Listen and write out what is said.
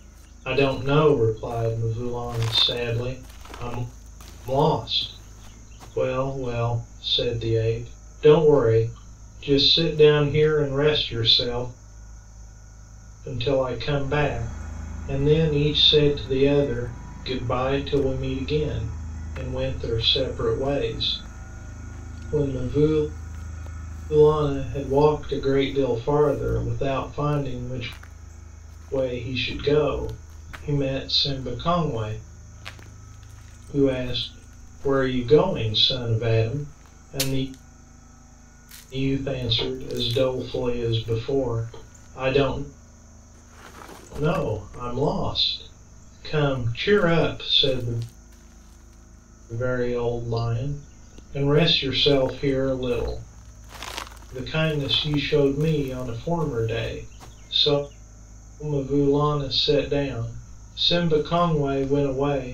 "I don't know," replied 'Mvoo-Laans sadly. "I'm lost." "Well, well," said the ape, "don't worry. Just sit down here and rest yourself until I come back." And then each said to the other, "Goodbye till we meet again," and went their separate ways. When 'Mvoo-Laana had walked a great deal farther without finding which way he should go, he met Simba Kongway, who asked, "Where are you going, son of Adam?" And the youth answered as dolefully as before, "I don't know, I'm lost." "Come, cheer up," said the very old lion, "and rest yourself here a little. The kindness you showed me on a former day." So 'Mvoo-Laana sat down. Simba Kongway went away,